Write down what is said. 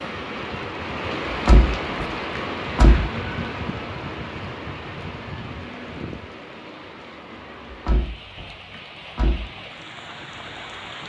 (no speech)